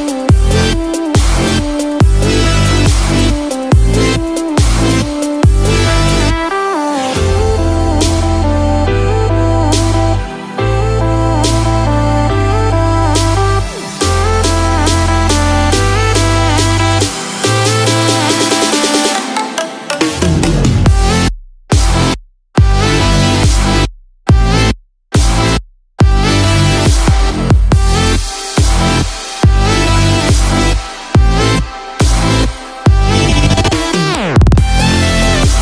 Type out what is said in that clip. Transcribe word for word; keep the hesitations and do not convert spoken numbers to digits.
(no speech)